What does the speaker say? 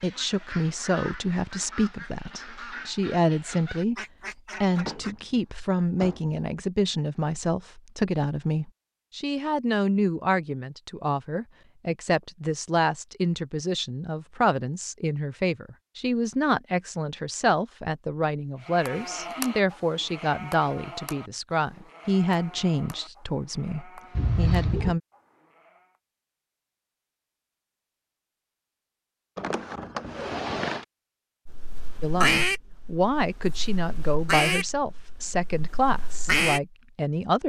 It shook me so to have to speak of that," she added simply, and to keep from making an exhibition of myself, took it out of me. She had no new argument to offer, except this last interposition of Providence in her favor. She was not excellent herself at the writing of letters, and therefore she got Dolly to be the scribe. He had changed towards me. He had become alive. Why could she not go by herself, second class, like any other